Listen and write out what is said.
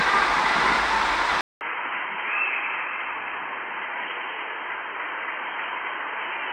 (no speech)